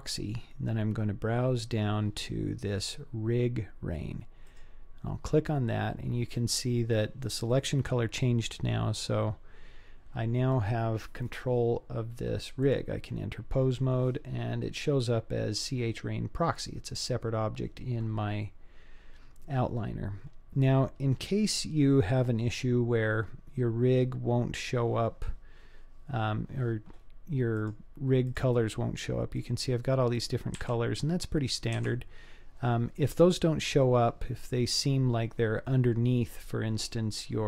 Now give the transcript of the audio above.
proxy, and then I'm going to browse down to this rig rain. I'll click on that, and you can see that the selection color changed now, so I now have control of this rig. I can enter pose mode, and it shows up as chrain proxy. It's a separate object in my outliner. Now, in case you have an issue where your rig won't show up, or your rig colors won't show up, you can see I've got all these different colors, and that's pretty standard. If those don't show up, if they seem like they're underneath, for instance, your